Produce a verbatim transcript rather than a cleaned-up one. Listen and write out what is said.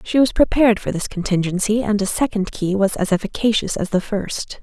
She was prepared for this contingency, and a second key was as efficacious as the first.